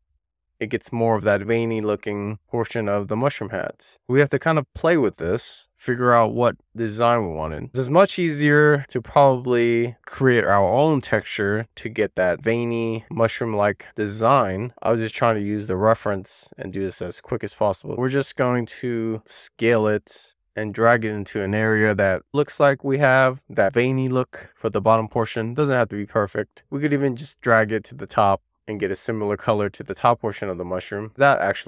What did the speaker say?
it gets more of that veiny looking portion of the mushroom heads. We have to kind of play with this, figure out what design we wanted. It's much easier to probably create our own texture to get that veiny mushroom-like design. I was just trying to use the reference and do this as quick as possible. We're just going to scale it and drag it into an area that looks like we have that veiny look for the bottom portion. Doesn't have to be perfect. We could even just drag it to the top and get a similar color to the top portion of the mushroom. That actually